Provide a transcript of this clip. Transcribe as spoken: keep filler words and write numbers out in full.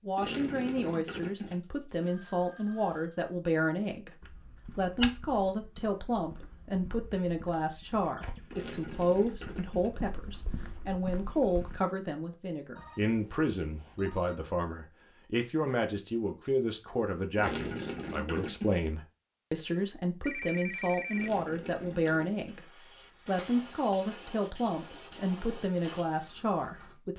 Wash and drain the oysters and put them in salt and water that will bear an egg. Let them scald till plump and put them in a glass jar with some cloves and whole peppers, and when cold, cover them with vinegar. In prison, replied the farmer. If your majesty will clear this court of the jackals, I will explain. Oysters and put them in salt and water that will bear an egg. Let them scald till plump and put them in a glass jar with